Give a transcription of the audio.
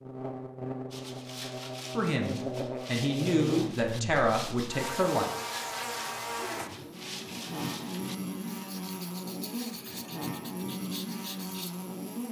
for him, and he knew that Terra would take her life.